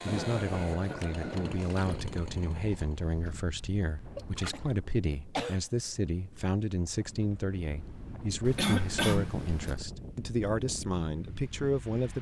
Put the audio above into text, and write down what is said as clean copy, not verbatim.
It is not at all likely that you will be allowed to go to New Haven during your first year, which is quite a pity, as this city, founded in 1638, is rich in historical interest. To the artist's mind, a picture of one of the